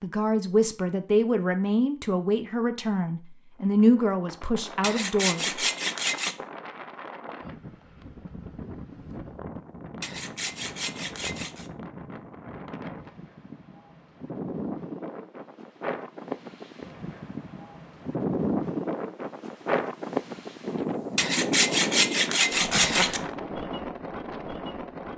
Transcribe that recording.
The guards whispered that they would remain to await her return, and the new girl was pushed out of doors.